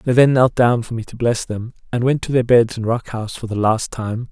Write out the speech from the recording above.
They then knelt down for me to bless them, and went to their beds in Rock House for the last time,